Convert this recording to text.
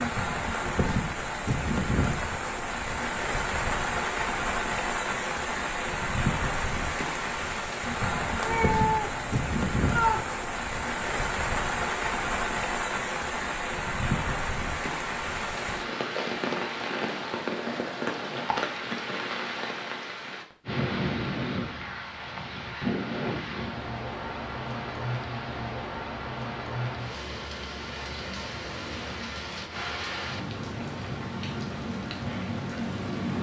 (no speech)